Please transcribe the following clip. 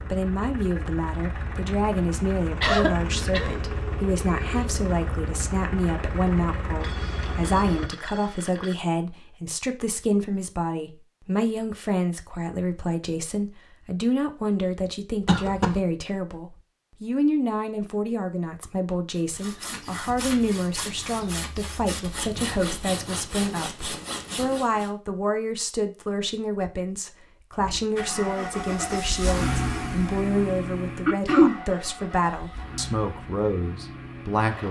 But in my view of the matter, the dragon is merely a pretty large serpent, who is not half so likely to snap me up at one mouthful as I am to cut off his ugly head and strip the skin from his body. My young friends, quietly replied Jason, I do not wonder that you think the dragon very terrible. You and your 9 and 40 Argonauts, my bold Jason, are hardly numerous or strong enough to fight with such a host as will spring up. For a while, the warriors stood flourishing their weapons, clashing their swords against their shields, and boiling over with the red-hot thirst for battle. Smoke rose, black